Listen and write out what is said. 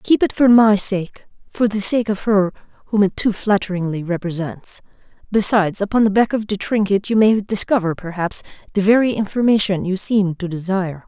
Keep it for my sake, for the sake of her whom it too flatteringly represents. Besides, upon the back of the trinket you may discover, perhaps, the very information you seem to desire.